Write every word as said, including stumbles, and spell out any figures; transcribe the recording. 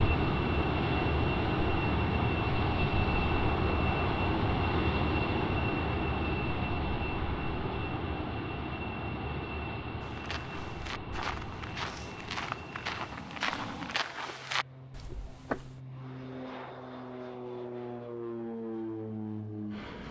(no speech)